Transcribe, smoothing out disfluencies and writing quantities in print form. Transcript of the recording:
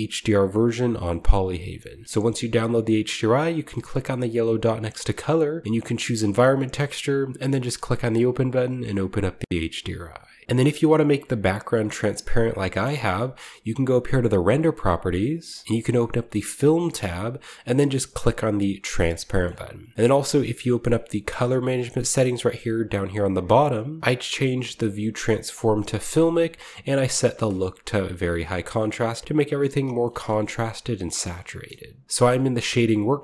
HDR version on Polyhaven. So once you download the HDRI, you can click on the yellow dot next to color, and you can choose environment texture, and then just click on the open button and open up the HDRI. And then if you want to make the background transparent like I have, you can go up here to the render properties, and you can open up the film tab, and then just click on the transparent button. And then also if you open up the color management settings right here, down here on the bottom, I changed the view transform to filmic, and I set the look to very high contrast to make everything more contrasted and saturated. So I'm in the shading work